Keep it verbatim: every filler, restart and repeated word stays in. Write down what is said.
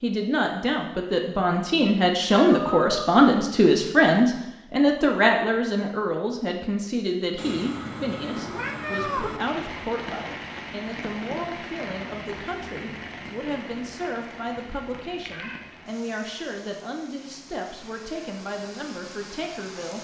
He did not doubt but that Bonteen had shown the correspondence to his friends, and that the Rattlers and Earls had conceded that he, Phineas, was put out of court by it, and that the moral feeling of the country would have been served by the publication, and we are sure that undue steps were taken by the member for Tankerville